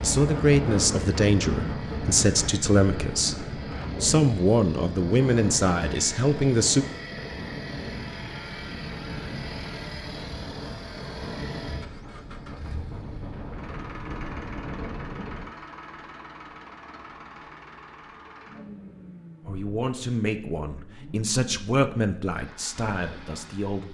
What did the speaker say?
saw the greatness of the danger and said to Telemachus, "Someone of the women inside is helping the Or you want to make one in such workmanlike style does the old